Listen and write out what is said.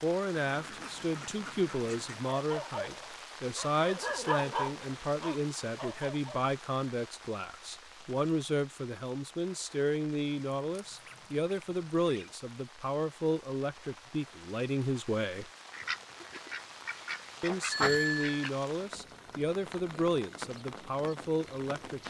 Fore and aft stood 2 cupolas of moderate height, their sides slanting and partly inset with heavy biconvex glass, one reserved for the helmsman steering the Nautilus, the other for the brilliance of the powerful electric beacon lighting his way. Steering the Nautilus, the other for the brilliance of the powerful electric